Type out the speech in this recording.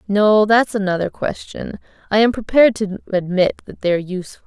No, that's another question. I am prepared to admit that they're useful.